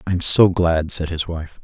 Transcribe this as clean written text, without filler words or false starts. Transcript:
"I'm so glad," said his wife.